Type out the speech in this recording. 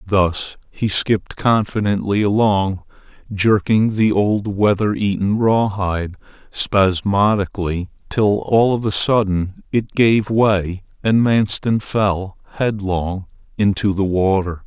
Thus he skipped confidently along, jerking the old weather-eaten rawhide spasmodically, till all of a sudden it gave way, and Manston fell headlong into the water.